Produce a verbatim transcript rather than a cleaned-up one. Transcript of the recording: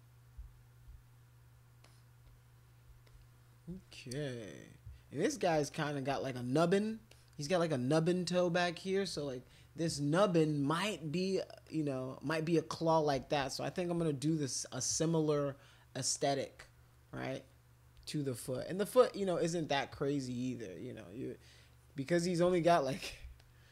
Okay. And this guy's kind of got like a nubbin. He's got like a nubbin toe back here. So like this nubbin might be, you know, might be a claw like that. So I think I'm going to do this a similar aesthetic, right, to the foot. And the foot, you know, isn't that crazy either, you know, you because he's only got like